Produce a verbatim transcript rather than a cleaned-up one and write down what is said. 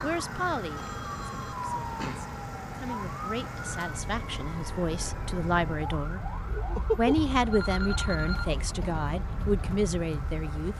Where's Polly? Coming with great dissatisfaction in his voice to the library door. When he had with them returned, thanks to God, who had commiserated their youth,